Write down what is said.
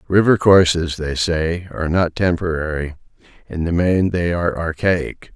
River courses, they say, are not temporary. In the main, they are archaic.